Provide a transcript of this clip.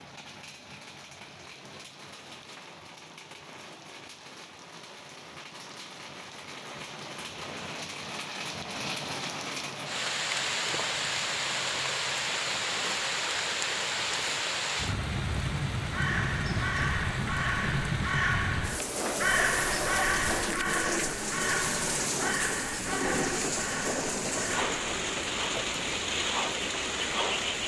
(no speech)